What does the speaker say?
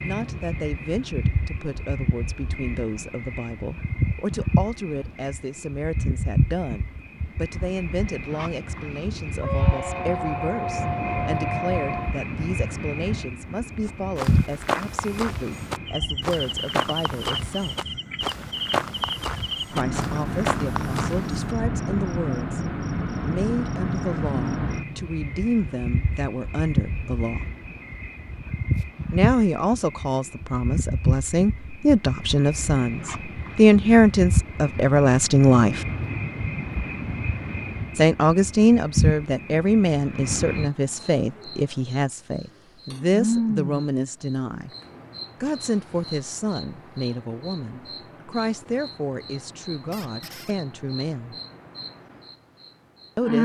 Not that they ventured to put other words between those of the Bible, or to alter it as the Samaritans had done, but they invented long explanations of almost every verse, and declared that these explanations must be followed as absolutely as the words of the Bible itself. Christ's office, the apostle, describes in the words, "made under the law, to redeem them that were under the law." Now he also calls the promise of blessing the adoption of sons, the inheritance of everlasting life. St. Augustine observed that every man is certain of his faith if he has faith. This the Romanists deny. God sent forth his Son, made of a woman. Christ, therefore, is true God and true man. Notice